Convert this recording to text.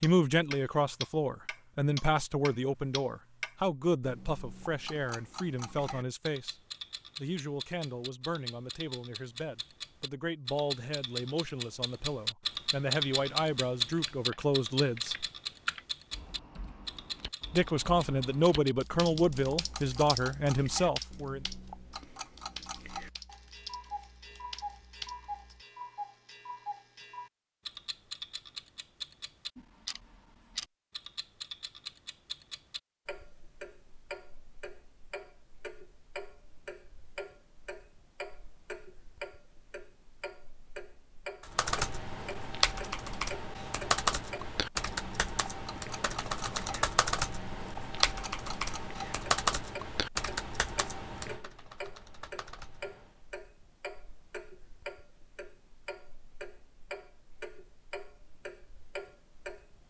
He moved gently across the floor, and then passed toward the open door. How good that puff of fresh air and freedom felt on his face. The usual candle was burning on the table near his bed, but the great bald head lay motionless on the pillow, and the heavy white eyebrows drooped over closed lids. Dick was confident that nobody but Colonel Woodville, his daughter, and himself were in.